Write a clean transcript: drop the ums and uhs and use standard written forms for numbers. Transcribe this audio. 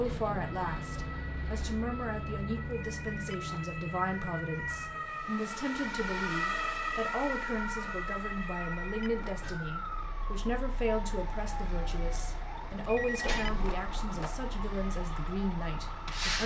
so far at last as to murmur at the unequal dispensations of divine providence, and was tempted to believe that all occurrences were governed by a malignant destiny which never failed to oppress the virtuous, and always crowned the actions of such villains as the Green Knight with